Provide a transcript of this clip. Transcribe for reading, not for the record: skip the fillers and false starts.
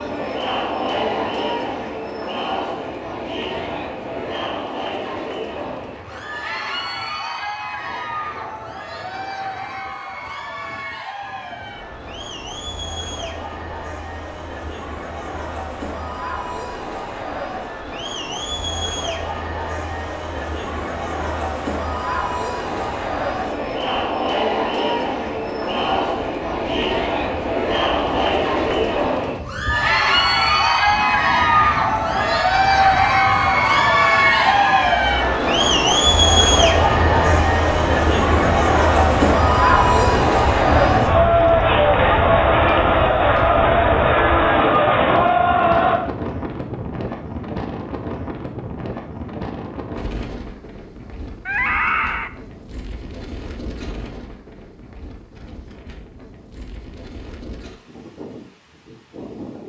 (no speech)